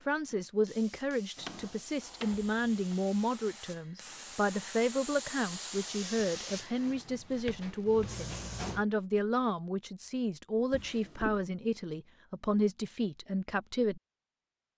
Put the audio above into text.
Francis was encouraged to persist in demanding more moderate terms by the favourable accounts which he heard of Henry's disposition towards him, and of the alarm which had seized all the chief powers in Italy upon his defeat and captivity.